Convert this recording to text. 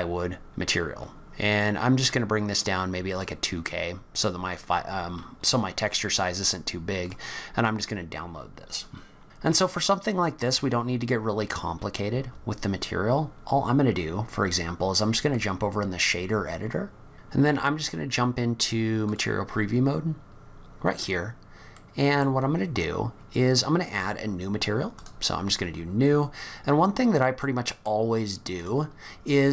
plywood material. And I'm just going to bring this down maybe like a 2K so that my texture size isn't too big, and I'm just going to download this. And so for something like this, we don't need to get really complicated with the material. All I'm going to do, for example, is I'm just going to jump over in the shader editor, and then I'm just going to jump into material preview mode right here. And what I'm going to do is I'm going to add a new material. So I'm just going to do new. And one thing that I pretty much always do is